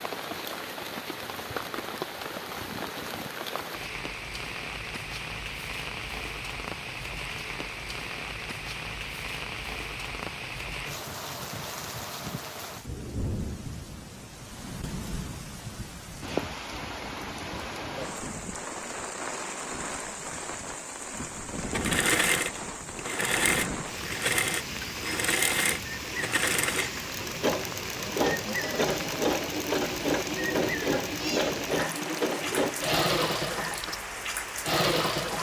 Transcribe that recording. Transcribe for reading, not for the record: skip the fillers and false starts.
(no speech)